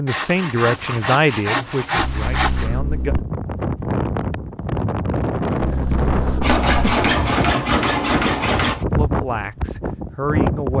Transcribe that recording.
in the same direction as I did, which is right down the gut. Of blacks hurrying away.